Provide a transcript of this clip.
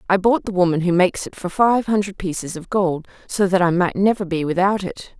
I bought the woman who makes it for 500 pieces of gold, so that I might never be without it.